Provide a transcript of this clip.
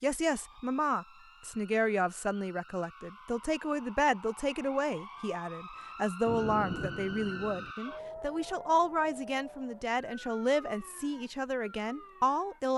Yes, Mama, Snegiryov suddenly recollected. They'll take away the bed, they'll take it away, he added, as though alarmed that they really would. That we shall all rise again from the dead and shall live and see each other again, all